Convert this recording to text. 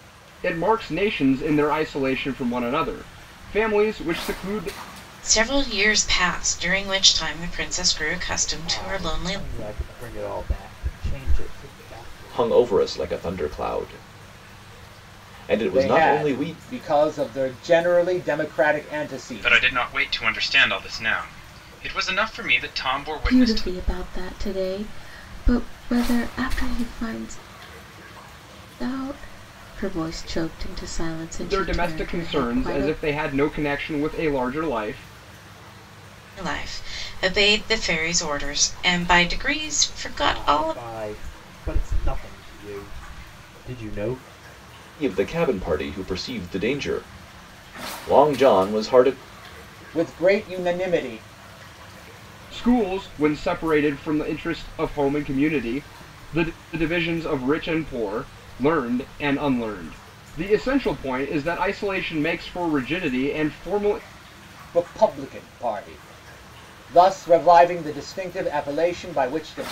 It marks nations in their isolation from one another, families which seclude. Several years passed, during which time the princess grew accustomed to her lonely life. I could bring it all back and change it. Hung over us like a thundercloud. And it was not only we. Because of their generally democratic antecedents. But I did not wait to understand all this now. It was enough for me that Tom bore witness to about that today, but whether after he finds out. Her voice choked into silence, and their domestic concerns, as if they had no connection with a larger life, obeyed the fairy's orders, and by degrees forgot all about. But it's nothing to you. Did you know? Of the cabin party who perceived the danger. Long John was hard at. With great unanimity. Schools, when separated from the interest of home and community, the divisions of rich and poor, learned and unlearned. The essential point is that isolation makes for rigidity and formal Republican Party, thus reviving the distinctive appellation by which the